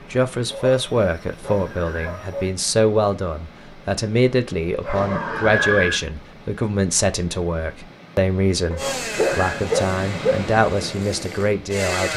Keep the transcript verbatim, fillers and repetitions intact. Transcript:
Joffre's first work at fort building had been so well done that immediately upon graduation the government set him to work. Same reason, lack of time, and doubtless he missed a great deal out